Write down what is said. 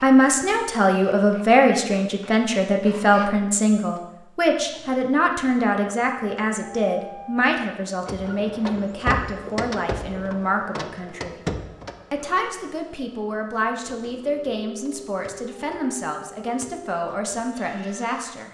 I must now tell you of a very strange adventure that befell Prince Zingle, which, had it not turned out exactly as it did, might have resulted in making him a captive for life in a remarkable country. At times the good people were obliged to leave their games and sports to defend themselves against a foe or some threatened disaster.